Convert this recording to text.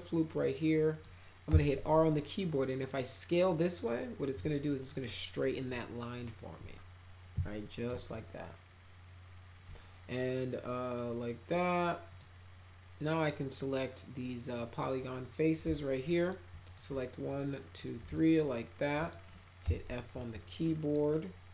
loop right here. I'm going to hit R on the keyboard, and if I scale this way, what it's going to do is it's going to straighten that line for me, right? Just like that. And like that. Now I can select these polygon faces right here. Select 1, 2, 3 like that. Hit F on the keyboard.